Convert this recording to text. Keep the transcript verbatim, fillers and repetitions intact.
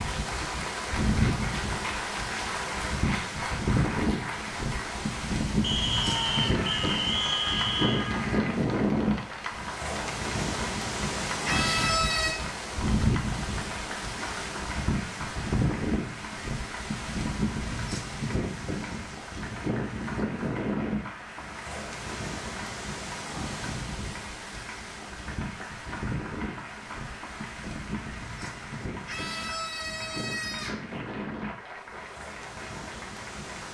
(no speech)